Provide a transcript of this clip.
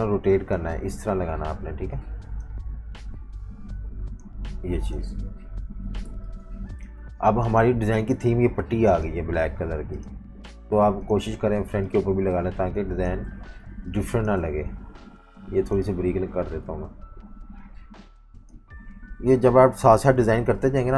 Rotate करना है, इस तरह लगाना आपने, ठीक है, ये चीज़। अब हमारी डिज़ाइन की थीम ये पट्टी आ गई है ब्लैक कलर की, तो आप कोशिश करें फ्रंट के ऊपर भी लगाना ताकि डिज़ाइन डिफरेंट ना लगे। ये थोड़ी सी बारीक कर देता हूँ मैं। ये जब आप साथ साथ डिज़ाइन करते जाएंगे ना